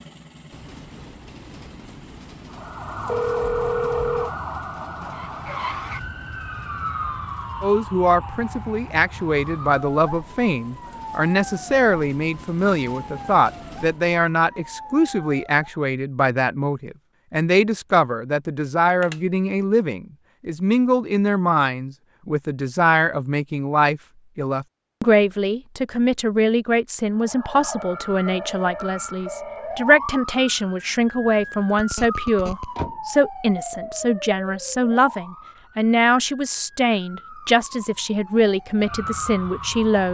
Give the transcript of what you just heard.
Those who are principally actuated by the love of fame are necessarily made familiar with the thought that they are not exclusively actuated by that motive, and they discover that the desire of getting a living is mingled in their minds with the desire of making life illustrious. Gravely, to commit a really great sin was impossible to a nature like Leslie's. Direct temptation would shrink away from one so pure, so innocent, so generous, so loving, and now she was stained, just as if she had really committed the sin which she loathed.